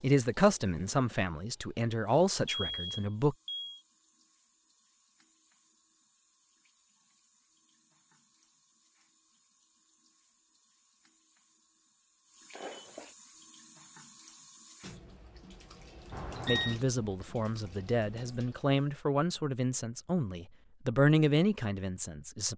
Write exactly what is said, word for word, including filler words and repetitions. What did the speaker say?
It is the custom in some families to enter all such records in a book. Making visible the forms of the dead has been claimed for one sort of incense only. The burning of any kind of incense is